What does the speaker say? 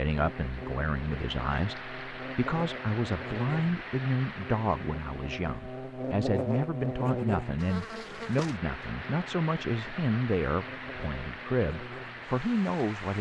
getting up and glaring with his eyes, because I was a blind, ignorant dog when I was young, as had never been taught nothing and knowed nothing, not so much as him there, pointing at Crib, for he knows what